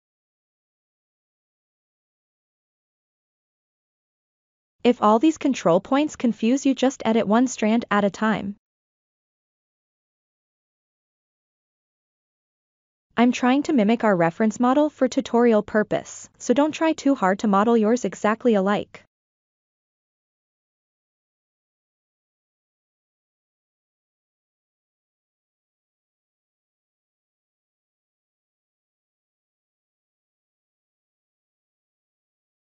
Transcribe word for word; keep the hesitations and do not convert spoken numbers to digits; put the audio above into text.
If all these control points confuse you, just edit one strand at a time. I'm trying to mimic our reference model for tutorial purpose, so don't try too hard to model yours exactly alike.